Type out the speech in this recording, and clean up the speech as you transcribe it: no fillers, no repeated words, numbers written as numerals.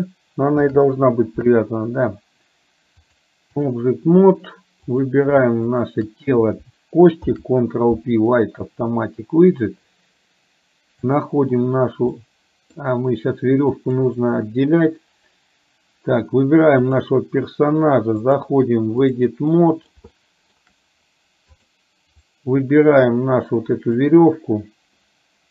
но она и должна быть привязана, да. Object Mode. Выбираем наше тело кости. Ctrl-P, Light Automatic Widget. Находим нашу... мы сейчас веревку нужно отделять. Так, выбираем нашего персонажа. Заходим в Edit Mode. Выбираем нашу вот эту веревку.